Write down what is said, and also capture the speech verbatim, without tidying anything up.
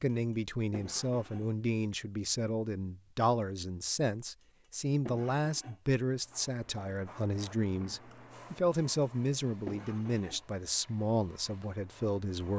reckoning between himself and Undine should be settled in dollars and cents seemed the last bitterest satire on his dreams. He felt himself miserably diminished by the smallness of what had filled his world.